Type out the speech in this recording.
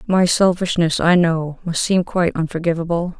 My selfishness, I know, must seem quite unforgivable.